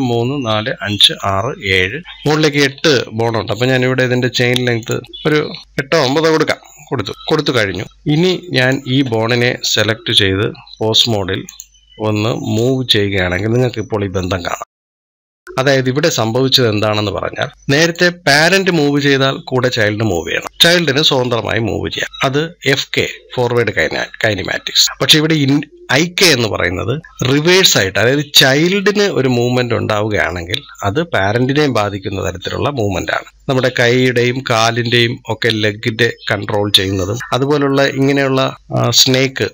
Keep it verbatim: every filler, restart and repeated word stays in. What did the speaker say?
മൂന്ന് നാല് അഞ്ച് ആറ് ഏഴ് മുകളിലേക്ക് എട്ട് ബോണുണ്ട്. അപ്പം ഞാനിവിടെ ഇതിൻ്റെ ചെയിൻ ലെങ്ത് ഒരു എട്ടോ ഒമ്പതോ കൊടുക്കാം. കൊടുത്തു കൊടുത്തു കഴിഞ്ഞു. ഇനി ഞാൻ ഈ ബോണിനെ സെലക്ട് ചെയ്ത് പോസ് മോഡിൽ ഒന്ന് മൂവ് ചെയ്യുകയാണെങ്കിൽ നിങ്ങൾക്ക് ഇപ്പോൾ ഈ ബന്ധം കാണാം. അതായത് ഇവിടെ സംഭവിച്ചത് എന്താണെന്ന് പറഞ്ഞാൽ, നേരത്തെ പാരന്റ് മൂവ് ചെയ്താൽ കൂടെ ചൈൽഡ് മൂവ് ചെയ്യണം, ചൈൽഡിന് സ്വതന്ത്രമായി മൂവ് ചെയ്യാം. അത് എഫ് കെ ഫോർവേഡ് കൈനിമാറ്റിക്സ്. പക്ഷെ ഇവിടെ ഐ കെ എന്ന് പറയുന്നത് റിവേഴ്സ് ആയിട്ട്, അതായത് ചൈൽഡിന് ഒരു മൂവ്മെന്റ് ഉണ്ടാവുകയാണെങ്കിൽ അത് പാരന്റിനെയും ബാധിക്കുന്ന തരത്തിലുള്ള മൂവ്മെന്റ് ആണ്. നമ്മുടെ കൈയുടെയും കാലിന്റെയും ഒക്കെ ലെഗിന്റെ കൺട്രോൾ ചെയ്യുന്നതും അതുപോലുള്ള ഇങ്ങനെയുള്ള സ്നേക്ക്